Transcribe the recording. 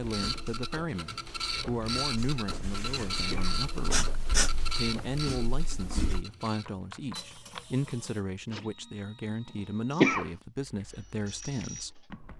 learned that the ferrymen, who are more numerous in the lower than on the upper rank, pay an annual license fee of $5 each, in consideration of which they are guaranteed a monopoly of the business at their stands.